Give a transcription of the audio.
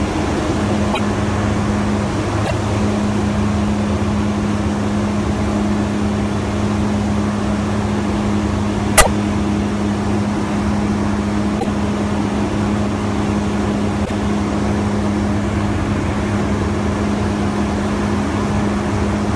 (no speech)